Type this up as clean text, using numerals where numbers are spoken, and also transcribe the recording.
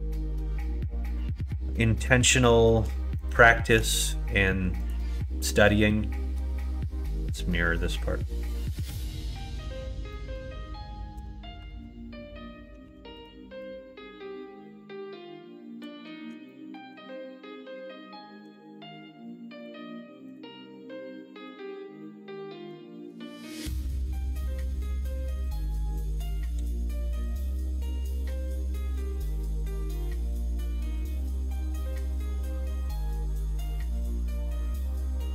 intentional practice and studying. Let's mirror this part.